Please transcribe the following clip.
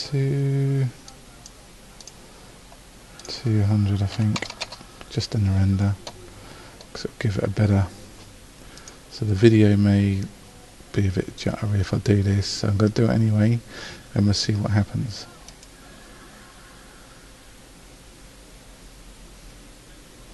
200 I think, just in the render, because it'll give it a better, so the video may be a bit jittery if I do this, so I'm going to do it anyway and we'll see what happens.